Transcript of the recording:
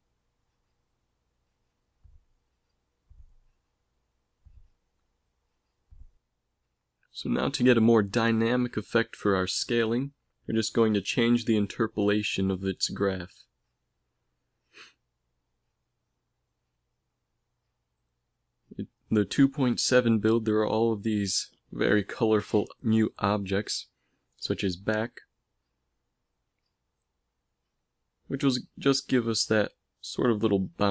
So now to get a more dynamic effect for our scaling, we're just going to change the interpolation of its graph. The 2.7 build, there are all of these very colorful new objects, such as back, which will just give us that sort of little bounce